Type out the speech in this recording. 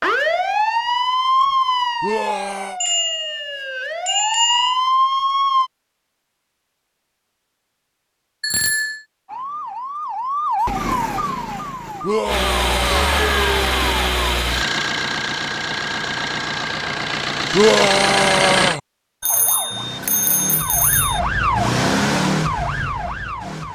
(no speech)